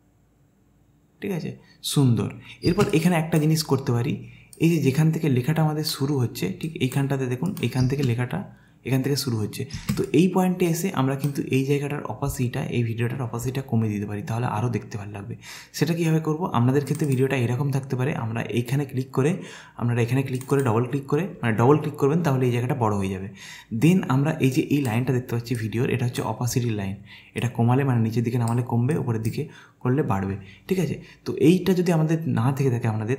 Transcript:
ঠিক আছে, সুন্দর। এরপর এখানে একটা জিনিস করতে পারি, এই যে যেখান থেকে লেখাটা আমাদের শুরু হচ্ছে, ঠিক এইখানটাতে দেখুন, এইখান থেকে লেখাটা এখান থেকে শুরু হচ্ছে। তো এই পয়েন্টে এসে আমরা কিন্তু এই জায়গাটার অপাসিটিটা, এই ভিডিওটার অপাসিটিটা কমে দিতে পারি, তাহলে আরও দেখতে ভালো লাগবে। সেটা কীভাবে করবো, আপনাদের ক্ষেত্রে ভিডিওটা এরকম থাকতে পারে, আমরা এইখানে ক্লিক করে, আপনারা এখানে ক্লিক করে ডবল ক্লিক করে, মানে ডবল ক্লিক করবেন, তাহলে এই জায়গাটা বড় হয়ে যাবে। দেন আমরা এই যে এই লাইনটা দেখতে পাচ্ছি ভিডিওর, এটা হচ্ছে অপাসিটির লাইন। এটা কমালে মানে নিচের দিকে নামালে কমবে, উপরের দিকে করলে বাড়বে। ঠিক আছে, তো এইটা যদি আমাদের না থেকে থাকে আপনাদের,